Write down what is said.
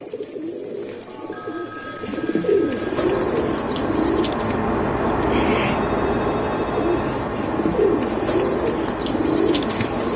(no speech)